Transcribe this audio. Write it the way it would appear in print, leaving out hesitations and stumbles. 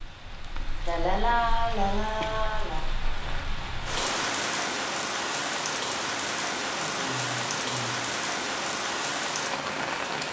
La la la la la la.